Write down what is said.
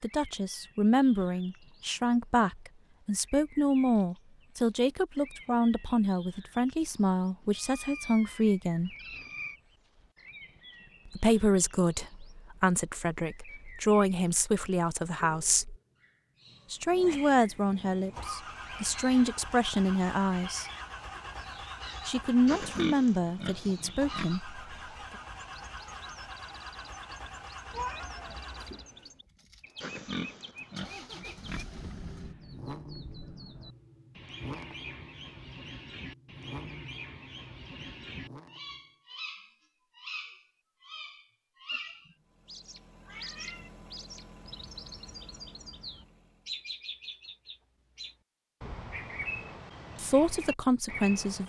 The Duchess, remembering, shrank back and spoke no more, till Jacob looked round upon her with a friendly smile which set her tongue free again. "The paper is good," answered Frederick, drawing him swiftly out of the house. Strange words were on her lips, a strange expression in her eyes. She could not remember that he had spoken. Thought of the consequences of